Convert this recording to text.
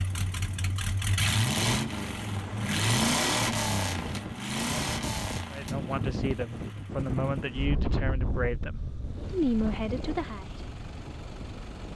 I don't want to see them from the moment that you determined to brave them. Nemo headed to the hatch.